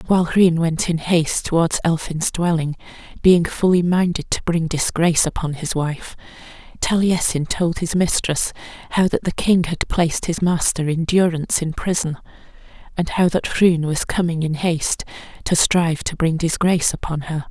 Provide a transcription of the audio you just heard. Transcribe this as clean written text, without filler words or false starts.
while Hrin went in haste towards Elphin's dwelling, being fully minded to bring disgrace upon his wife, Taliesin told his mistress how that the king had placed his master in durance in prison, and how that Hrin was coming in haste to strive to bring disgrace upon her.